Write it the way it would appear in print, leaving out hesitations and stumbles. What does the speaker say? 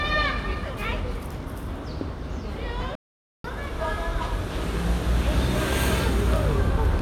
(no speech)